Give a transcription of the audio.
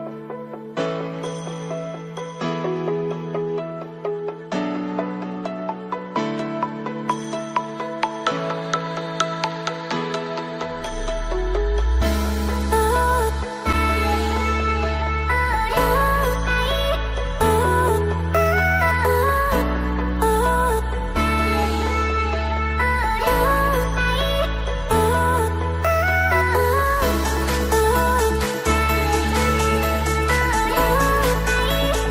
(no speech)